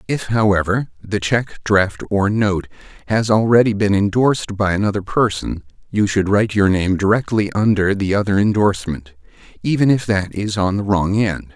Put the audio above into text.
If, however, the check, draft, or note has already been endorsed by another person, you should write your name directly under the other endorsement, even if that is on the wrong end.